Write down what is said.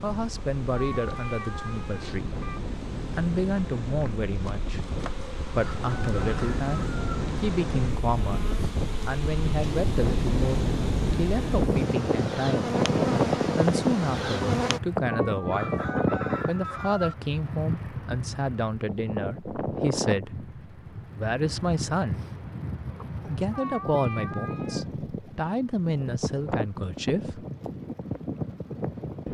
Her husband buried her under the juniper tree and began to mourn very much. But after a little time, he became calmer, and when he had wept a little more, he left off weeping entirely, and soon afterwards took another wife. When the father came home and sat down to dinner, he said, "Where is my son?" "Gathered up all my bones, tied them in a silk handkerchief,